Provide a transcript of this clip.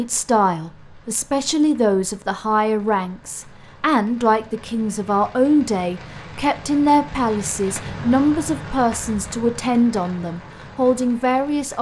style, especially those of the higher ranks, and, like the kings of our own day, kept in their palaces numbers of persons to attend on them, holding various